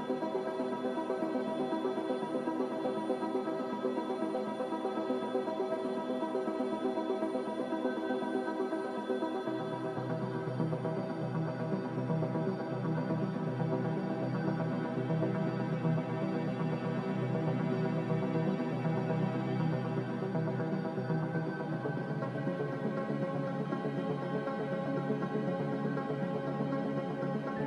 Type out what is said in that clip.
(no speech)